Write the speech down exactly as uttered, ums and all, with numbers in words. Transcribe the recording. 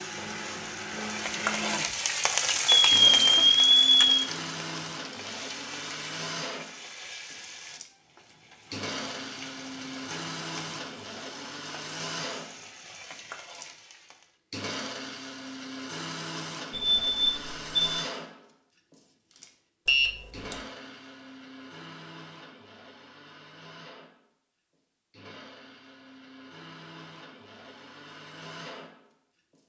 (no speech)